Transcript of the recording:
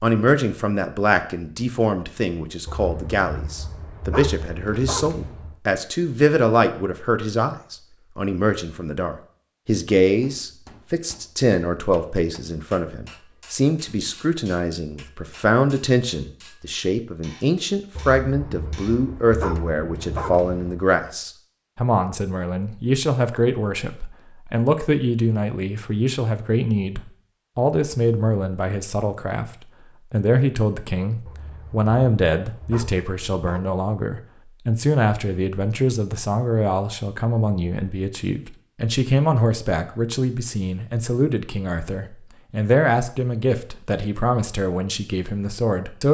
On emerging from that black and deformed thing which is called the galleys, the bishop had hurt his soul, as too vivid a light would have hurt his eyes on emerging from the dark. His gaze, fixed 10 or 12 paces in front of him, seemed to be scrutinizing with profound attention the shape of an ancient fragment of blue earthenware which had fallen in the grass. "Come on," said Merlin, "ye shall have great worship, and look that ye do knightly, for ye shall have great need." All this made Merlin by his subtle craft, and there he told the king, "When I am dead, these tapers shall burn no longer, and soon after the adventures of the Sangreal shall come among you and be achieved." And she came on horseback, richly beseen, and saluted King Arthur, and there asked him a gift that he promised her when she gave him the sword. So